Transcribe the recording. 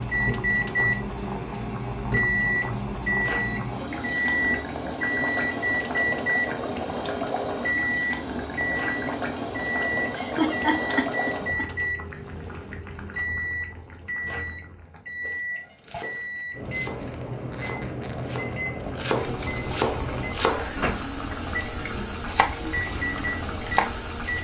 (no speech)